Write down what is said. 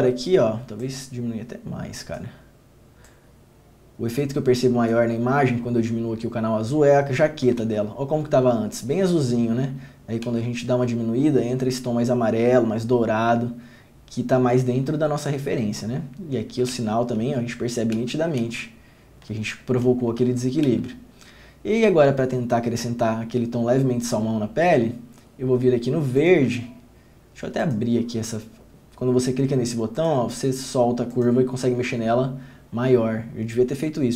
Aqui, ó, talvez diminuir até mais, cara. O efeito que eu percebo maior na imagem, quando eu diminuo aqui o canal azul, é a jaqueta dela. Olha como que estava antes, bem azulzinho, né? Aí quando a gente dá uma diminuída, entra esse tom mais amarelo, mais dourado, que está mais dentro da nossa referência, né? E aqui o sinal também, ó, a gente percebe nitidamente que a gente provocou aquele desequilíbrio. E agora, para tentar acrescentar aquele tom levemente salmão na pele, eu vou vir aqui no verde. Deixa eu até abrir aqui essa... Quando você clica nesse botão, ó, você solta a curva e consegue mexer nela maior. Eu devia ter feito isso.